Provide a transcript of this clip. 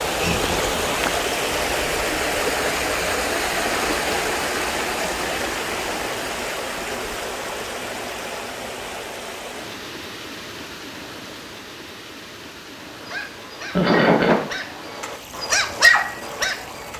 (no speech)